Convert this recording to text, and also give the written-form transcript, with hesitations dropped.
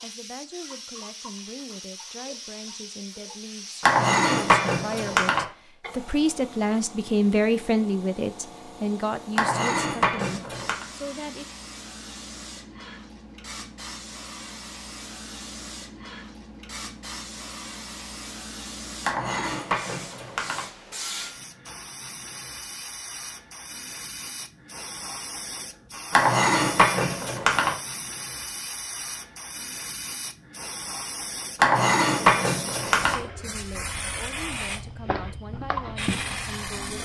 As the badger would collect and bring with it dried branches and dead leaves for firewood, the priest at last became very friendly with it and got used to its company, so that it